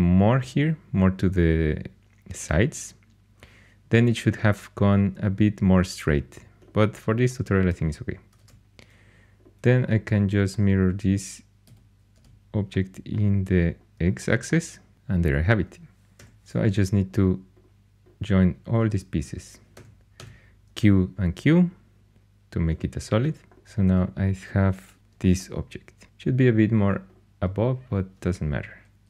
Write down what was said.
more here, more to the sides, then it should have gone a bit more straight. But for this tutorial, I think it's okay. Then I can just mirror this object in the x-axis, and there I have it. So I just need to join all these pieces, Q and Q, to make it a solid. So now I have this object. Should be a bit more above, but doesn't matter.